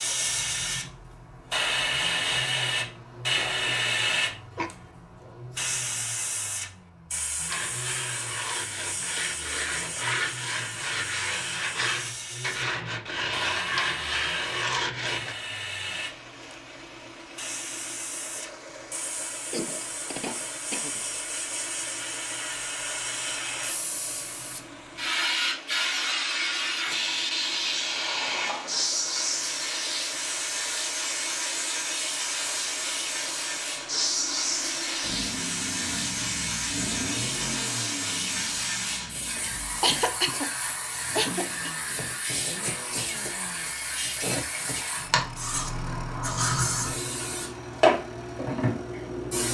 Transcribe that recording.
(no speech)